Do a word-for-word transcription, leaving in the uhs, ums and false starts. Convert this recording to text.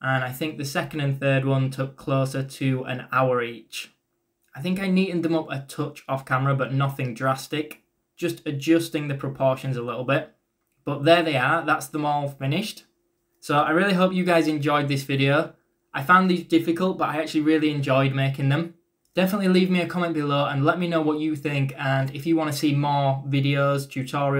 and I think the second and third one took closer to an hour each. I think I neatened them up a touch off camera, but nothing drastic, just adjusting the proportions a little bit. But there they are, that's them all finished. So I really hope you guys enjoyed this video. I found these difficult, but I actually really enjoyed making them. Definitely leave me a comment below and let me know what you think, and if you want to see more videos, tutorials,